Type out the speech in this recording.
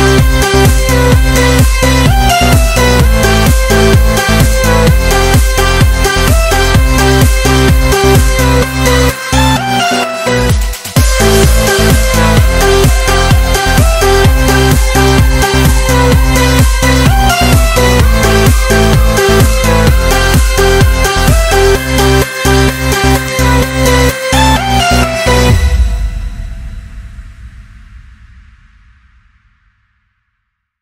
(no speech)